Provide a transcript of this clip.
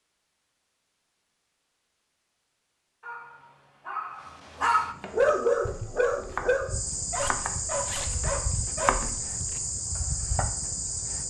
(no speech)